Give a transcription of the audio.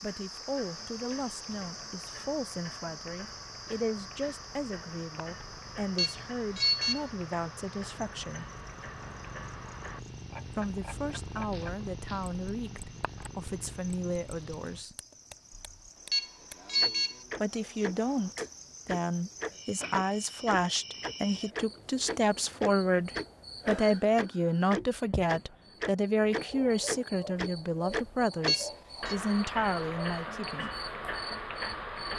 But if O to the last note is false in flattery, it is just as agreeable, and is heard not without satisfaction. From the first hour the town reeked of its familiar odors. But if you don't, then his eyes flashed, and he took 2 steps forward. But I beg you not to forget that a very curious secret of your beloved brothers is entirely in my keeping.